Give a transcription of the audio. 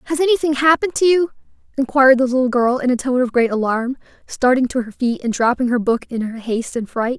"Has anything happened to you?" inquired the little girl in a tone of great alarm, starting to her feet and dropping her book in her haste and fright.